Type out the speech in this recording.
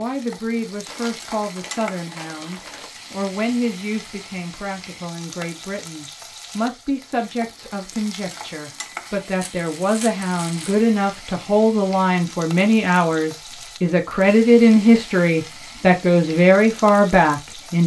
Why the breed was first called the Southern Hound, or when his use became practical in Great Britain, must be subject of conjecture, but that there was a hound good enough to hold the line for many hours is accredited in history that goes very far back